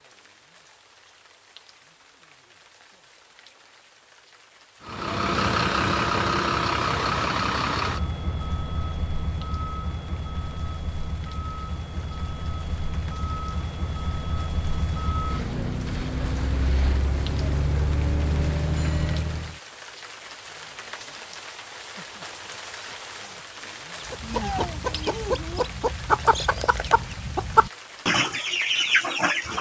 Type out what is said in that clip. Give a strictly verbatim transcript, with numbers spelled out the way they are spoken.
(no speech)